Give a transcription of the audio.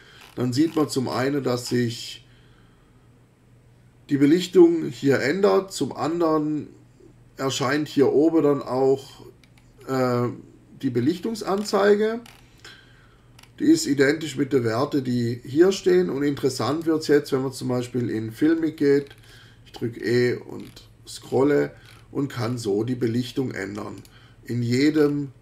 dann sieht man zum einen, dass sich die Belichtung hier ändert. Zum anderen erscheint hier oben dann auch die Belichtungsanzeige. Die ist identisch mit den Werten, die hier stehen. Und interessant wird es jetzt, wenn man zum Beispiel in Filmic geht. Ich drücke E und scrolle und kann so die Belichtung ändern. In jedem